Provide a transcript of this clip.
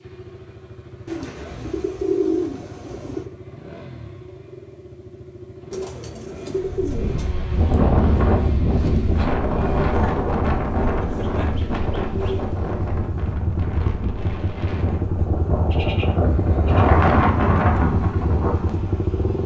(no speech)